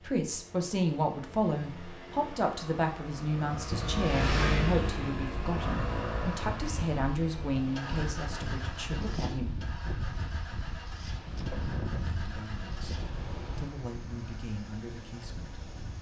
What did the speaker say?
Chris, foreseeing what would follow, hopped up to the back of his new master's chair, where he hoped he would be forgotten, and tucked his head under his wing in case Osterbridge should look at him. He hung motionless till the light moved again under the casement.